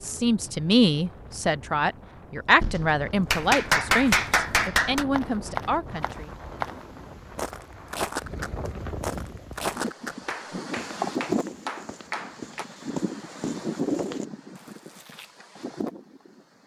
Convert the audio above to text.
"Seems to me," said Trot, "you're acting rather impolite to strangers. If anyone comes to our country..."